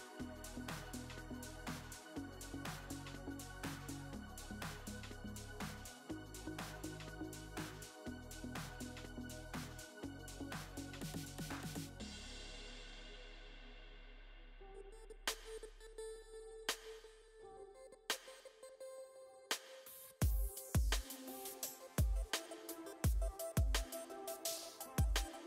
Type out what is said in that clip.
(no speech)